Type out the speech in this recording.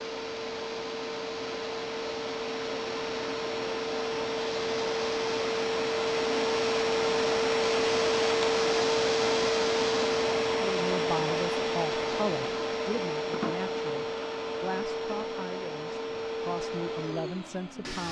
Glass top high-rise cost me 11 cents a pound.